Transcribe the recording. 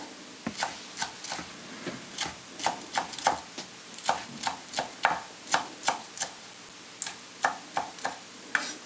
(no speech)